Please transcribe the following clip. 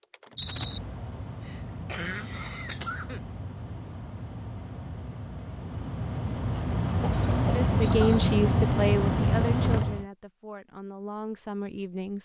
It is the game she used to play with the other children at the fort on the long summer evenings.